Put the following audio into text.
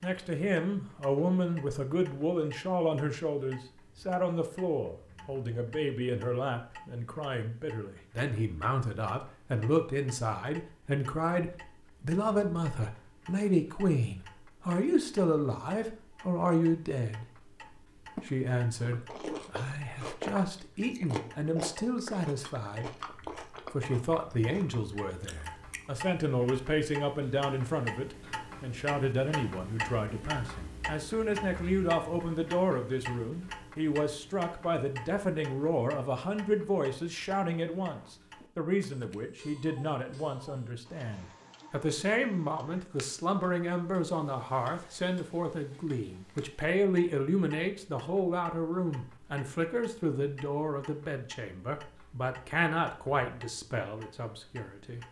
Next to him, a woman with a good woolen shawl on her shoulders sat on the floor, holding a baby in her lap and crying bitterly. Then he mounted up and looked inside and cried, "Beloved mother, Lady Queen, are you still alive or are you dead?" She answered, "I have just eaten and am still satisfied," for she thought the angels were there. A sentinel was pacing up and down in front of it and shouted at anyone who tried to pass him. As soon as Nekhludoff opened the door of this room, he was struck by the deafening roar of 100 voices shouting at once, the reason of which he did not at once understand. At the same moment, the slumbering embers on the hearth send forth a gleam, which palely illuminates the whole outer room, and flickers through the door of the bedchamber, but cannot quite dispel its obscurity.